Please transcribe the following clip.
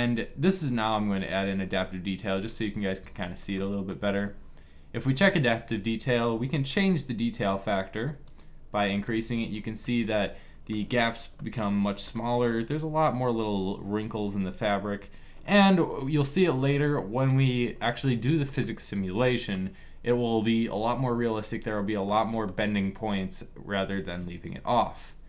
And this is now I'm going to add in adaptive detail just so you guys can kind of see it a little bit better. If we check adaptive detail, we can change the detail factor by increasing it. You can see that the gaps become much smaller. There's a lot more little wrinkles in the fabric. And you'll see it later when we actually do the physics simulation. It will be a lot more realistic. There will be a lot more bending points rather than leaving it off.